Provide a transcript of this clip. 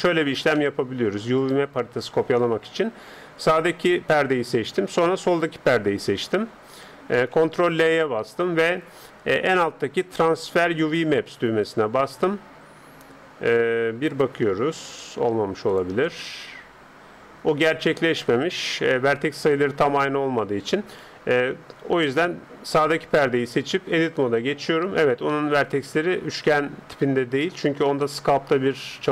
şöyle bir işlem yapabiliyoruz. UV map haritası kopyalamak için. Sağdaki perdeyi seçtim. Sonra soldaki perdeyi seçtim. Ctrl L'ye bastım ve en alttaki Transfer UV Maps düğmesine bastım. Bir bakıyoruz. Olmamış olabilir. O gerçekleşmemiş. Vertex sayıları tam aynı olmadığı için. O yüzden sağdaki perdeyi seçip Edit moda geçiyorum. Evet, onun vertexleri üçgen tipinde değil. Çünkü onda Sculpt'ta bir